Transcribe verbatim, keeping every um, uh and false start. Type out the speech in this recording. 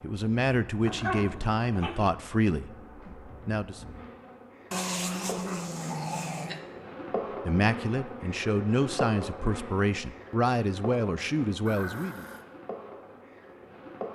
It was a matter to which he gave time and thought freely. Now, immaculate and showed no signs of perspiration. Ride as well or shoot as well as we do.